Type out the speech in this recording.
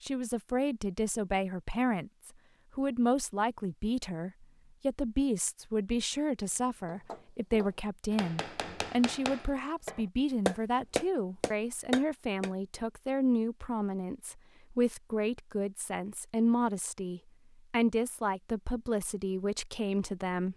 She was afraid to disobey her parents, who would most likely beat her, yet the beasts would be sure to suffer if they were kept in, and she would perhaps be beaten for that too. Grace and her family took their new prominence with great good sense and modesty, and disliked the publicity which came to them.